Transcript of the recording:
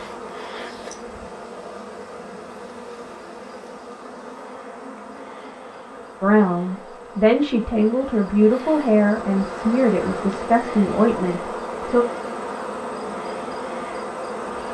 Brown. Then she tangled her beautiful hair and smeared it with disgusting ointment, took